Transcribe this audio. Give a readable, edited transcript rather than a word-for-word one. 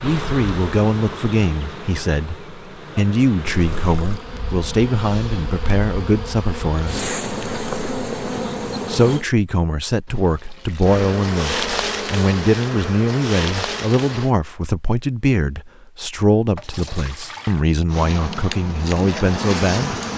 "We three will go and look for game," he said. "And you, Tree Comber, will stay behind and prepare a good supper for us." So Tree Comber set to work to boil and roast, and when dinner was nearly ready, a little dwarf with a pointed beard strolled up to the place. "Some reason why your cooking has always been so bad?"